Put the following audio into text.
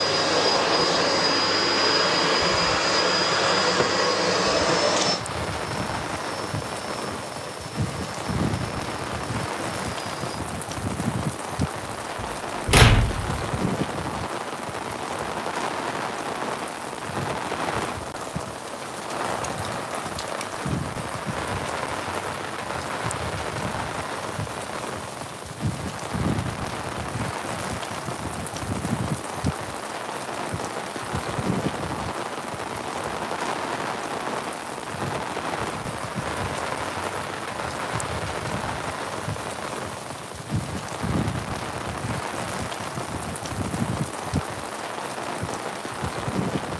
(no speech)